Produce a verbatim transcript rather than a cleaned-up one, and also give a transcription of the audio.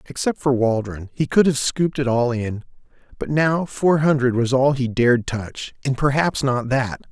Except for Waldron, he could have scooped it all in. But now four hundred was all he dared touch, and perhaps not that.